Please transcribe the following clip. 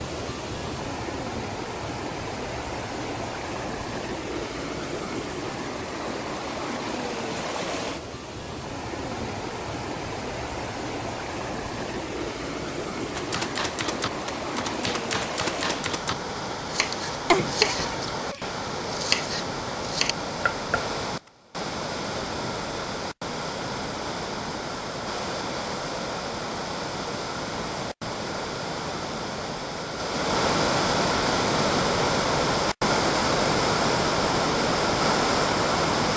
(no speech)